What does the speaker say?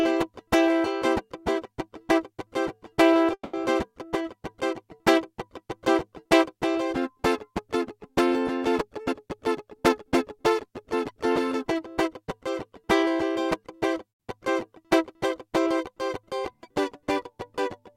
(no speech)